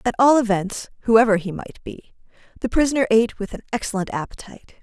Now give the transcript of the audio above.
At all events, whoever he might be, the prisoner ate with an excellent appetite.